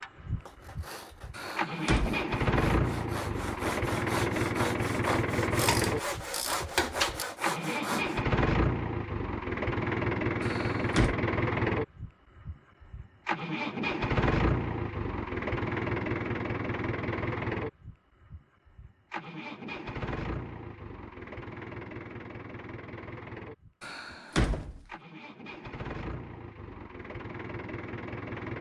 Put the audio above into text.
(no speech)